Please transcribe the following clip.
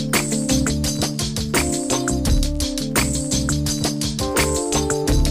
(no speech)